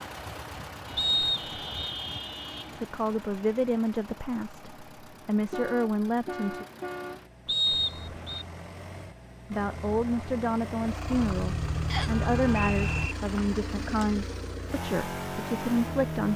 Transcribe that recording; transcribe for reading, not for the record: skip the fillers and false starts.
It called up a vivid image of the past, and Mr. Irwin left him to about old Mr. Donnithorne's funeral and other matters of an indifferent kind, torture which he could inflict on